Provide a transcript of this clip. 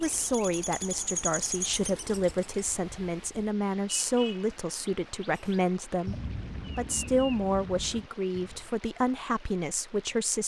was sorry that Mr. Darcy should have delivered his sentiments in a manner so little suited to recommend them, but still more was she grieved for the unhappiness which her sister